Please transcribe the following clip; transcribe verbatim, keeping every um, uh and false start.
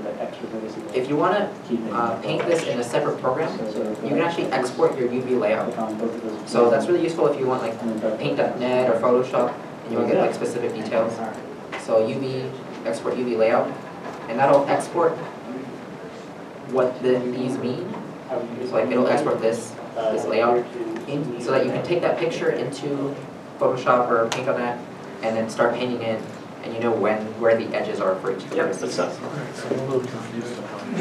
If you want to uh, paint this in a separate program, you can actually export your U V layout. So that's really useful if you want like paint dot net or Photoshop and you want to get like specific details. So U V, export U V layout, and that'll export what the, these mean. So like it'll export this, this layout, in, so that you can take that picture into Photoshop or paint dot net and then start painting in, and you know when where the edges are for each. Yeah, that's